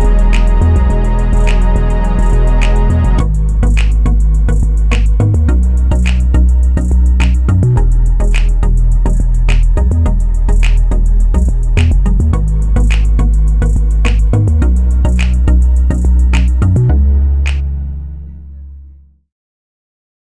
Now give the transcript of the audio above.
(no speech)